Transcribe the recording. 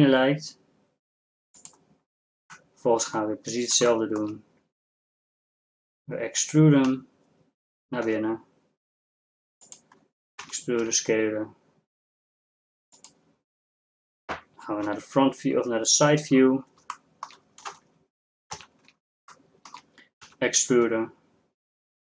lijkt. Vervolgens gaan we weer precies hetzelfde doen. We extruden hem naar binnen. Extruden, scalen. Dan gaan we naar de front view of naar de side view. Extruden.